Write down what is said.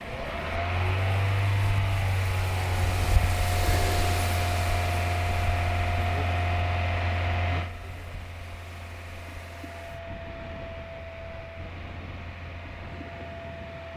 (no speech)